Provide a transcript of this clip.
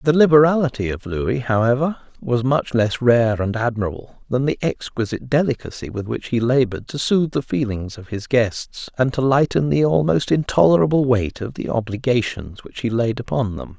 The liberality of Louis, however, was much less rare and admirable than the exquisite delicacy with which he laboured to soothe the feelings of his guests, and to lighten the almost intolerable weight of the obligations which he laid upon them.